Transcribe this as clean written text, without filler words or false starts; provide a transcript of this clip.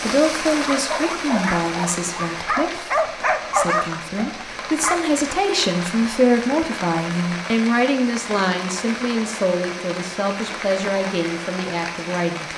"The doorbell was written by Mrs. Ratcliffe," said Catherine, with some hesitation from the fear of mortifying him. "I am writing this line simply and solely for the selfish pleasure I gain from the act of writing